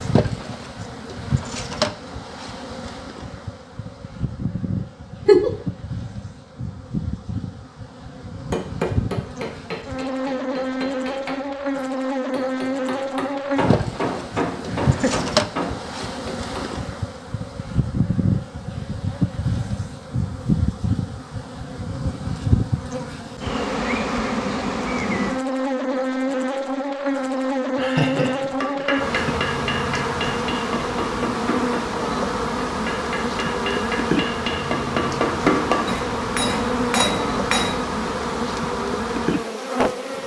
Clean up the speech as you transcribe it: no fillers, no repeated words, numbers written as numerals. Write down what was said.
(no speech)